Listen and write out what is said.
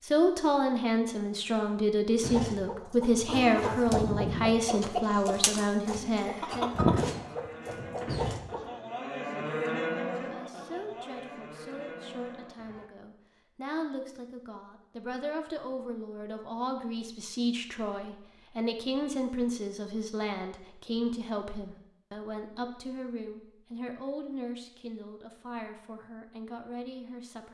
So tall and handsome and strong did Odysseus look, with his hair curling like hyacinth flowers around his head. So dreadful, so short a time ago, now looks like a god, the brother of the overlord of all Greece besieged Troy, and the kings and princes of his land came to help him. I went up to her room, and her old nurse kindled a fire for her and got ready her supper.